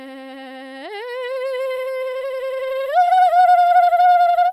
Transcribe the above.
(no speech)